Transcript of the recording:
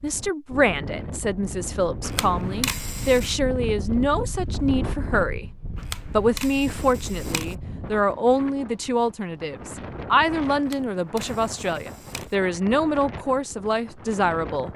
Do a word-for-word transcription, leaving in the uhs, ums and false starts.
Mister Brandon, said Missus Phillips calmly, there surely is no such need for hurry. But with me, fortunately, there are only the two alternatives, either London or the bush of Australia. There is no middle course of life desirable.